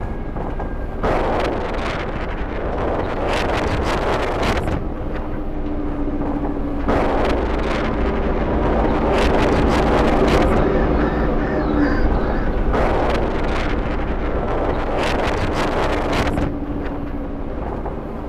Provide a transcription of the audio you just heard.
(no speech)